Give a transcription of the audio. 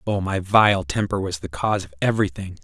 Oh, my vile temper was the cause of everything.